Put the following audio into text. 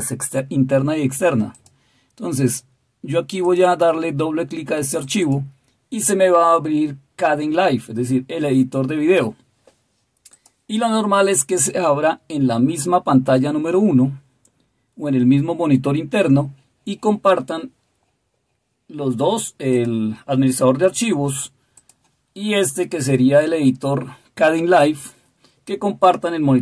interna y externa. Entonces yo aquí voy a darle doble clic a este archivo y se me va a abrir Kdenlive, es decir, el editor de video. Y lo normal es que se abra en la misma pantalla número 1 o en el mismo monitor interno y compartan los dos, el administrador de archivos y este que sería el editor Kdenlive, que compartan el monitor